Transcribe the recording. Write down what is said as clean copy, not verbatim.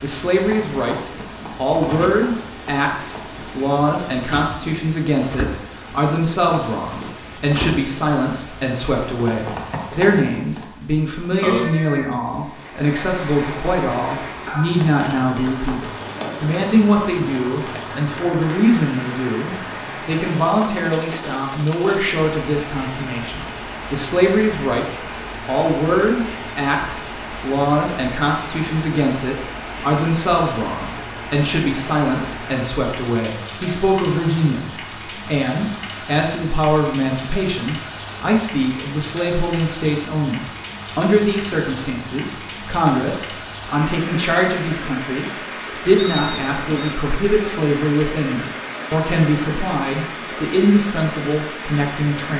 If slavery is right, all words, acts, laws, and constitutions against it are themselves wrong, and should be silenced and swept away. Their names, being familiar to nearly all, and accessible to quite all, need not now be repeated. Commanding what they do, and for the reason they do, they can voluntarily stop nowhere short of this consummation. If slavery is right, all words, acts, laws, and constitutions against it are themselves wrong, and should be silenced and swept away. He spoke of Virginia, and, as to the power of emancipation, I speak of the slaveholding states only. Under these circumstances, Congress, on taking charge of these countries, did not absolutely prohibit slavery within them, or can be supplied the indispensable connecting train.